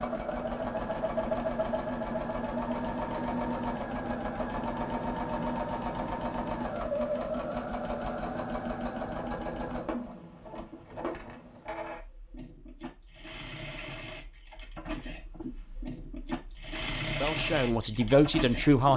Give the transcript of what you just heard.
Well shown what a devoted and true-hearted